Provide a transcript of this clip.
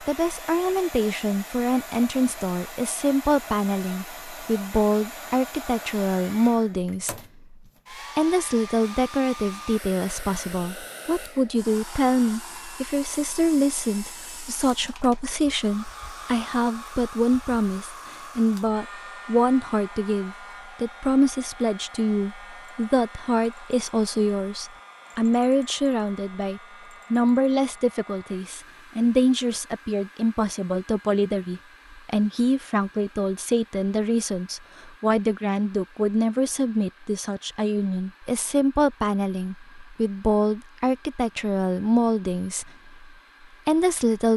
The best ornamentation for an entrance door is simple paneling with bold architectural moldings and as little decorative detail as possible. What would you do, tell me, if your sister listened to such a proposition? I have but one promise and but one heart to give. That promise is pledged to you. That heart is also yours. A marriage surrounded by numberless difficulties and dangers appeared impossible to Polidori, and he frankly told Satan the reasons why the Grand Duke would never submit to such a union. A simple paneling with bold architectural moldings and as little